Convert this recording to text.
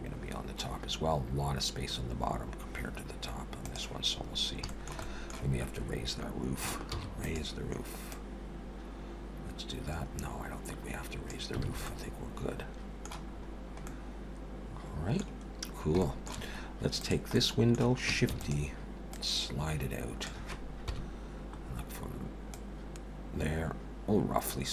going to be on the top as well. A lot of space on the bottom compared to the top on this one, so we'll see. We may have to raise that roof. Raise the roof. Let's do that. No, I don't think we have to raise the roof. I think we're good. All right, cool. Let's take this window, shifty, slide it out. Look from there, we'll roughly